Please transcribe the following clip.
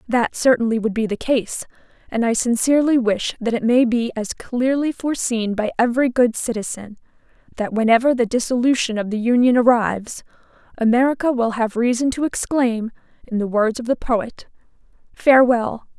That certainly would be the case, and I sincerely wish that it may be as clearly foreseen by every good citizen that whenever the dissolution of the Union arrives, America will have reason to exclaim, in the words of the poet, "Farewell,